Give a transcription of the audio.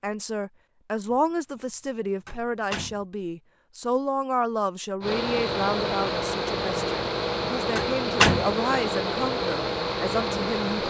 Answer: as long as the festivity of paradise shall be, so long our love shall radiate round about us such a vesture, because there came to thee, Arise and conquer, as unto him who